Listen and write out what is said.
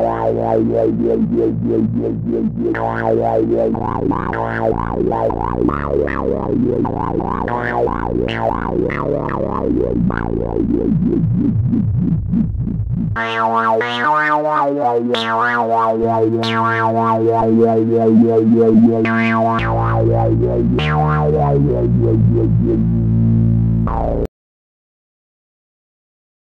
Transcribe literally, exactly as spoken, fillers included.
(no speech)